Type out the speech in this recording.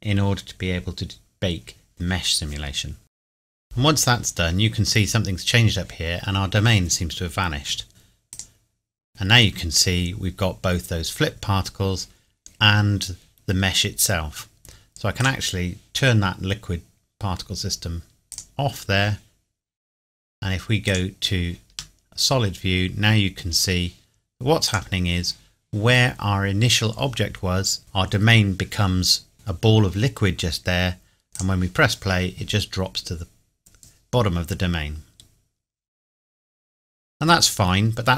in order to be able to bake the mesh simulation. And once that's done, you can see something's changed up here and our domain seems to have vanished. And now you can see we've got both those flip particles and the mesh itself. So I can actually turn that liquid particle system off there. And if we go to a solid view, now you can see what's happening is where our initial object was, our domain becomes a ball of liquid just there. And when we press play, it just drops to the bottom of the domain. And that's fine, but